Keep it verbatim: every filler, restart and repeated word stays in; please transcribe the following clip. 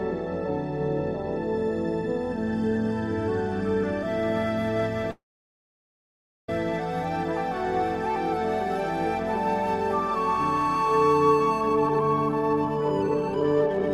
(no speech)